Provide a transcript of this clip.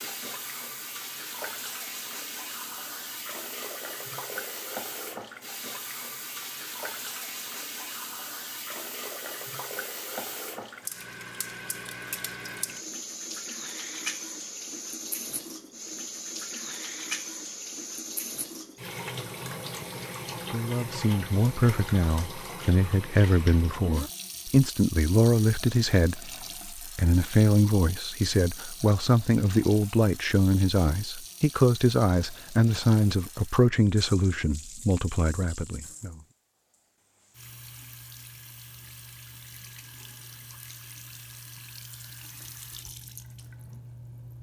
Their love seemed more perfect now than it had ever been before. Instantly, Laura lifted his head, and in a failing voice he said, while something of the old light shone in his eyes. He closed his eyes, and the signs of approaching dissolution multiplied rapidly. No.